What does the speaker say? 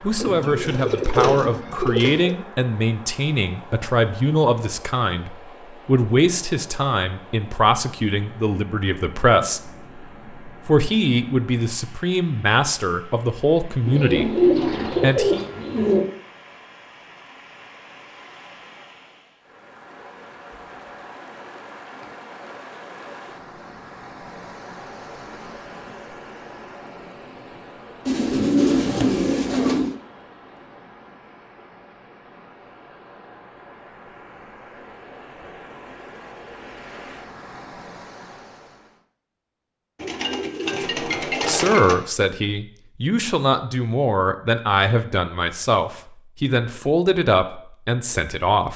Whosoever should have the power of creating and maintaining a tribunal of this kind would waste his time in prosecuting the liberty of the press, for he would be the supreme master of the whole community, and he "Sir," said he, "you shall not do more than I have done myself." He then folded it up and sent it off.